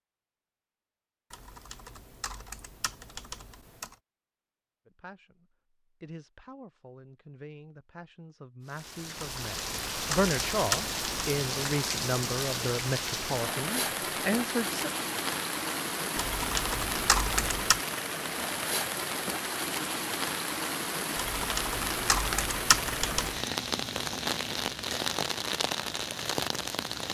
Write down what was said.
Passion. It is powerful in conveying the passions of masses of men. Bernard Shaw, in a recent number of the Metropolitan, answered